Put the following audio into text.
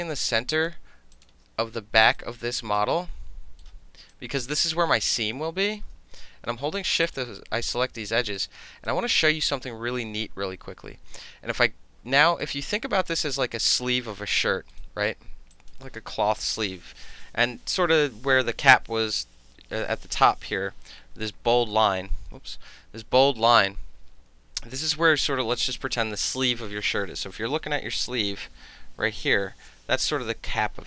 in the center of the back of this model, because this is where my seam will be, and I'm holding shift as I select these edges, and I want to show you something really neat really quickly. And if you think about this as like a sleeve of a shirt, right, like a cloth sleeve, and sort of where the cap was at the top here, this bold line, this is where sort of, let's just pretend the sleeve of your shirt is. So if you're looking at your sleeve right here, that's sort of the cap of